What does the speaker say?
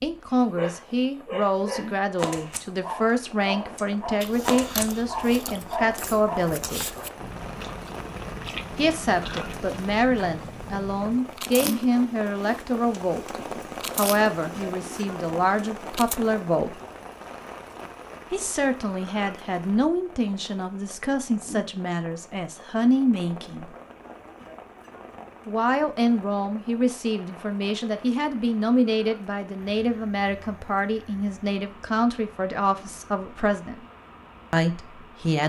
In Congress, he rose gradually to the first rank for integrity, industry, and practical ability. He accepted, but Maryland alone gave him her electoral vote. However, he received a large popular vote. He certainly had no intention of discussing such matters as honey-making. While in Rome, he received information that he had been nominated by the Native American Party in his native country for the office of president. He had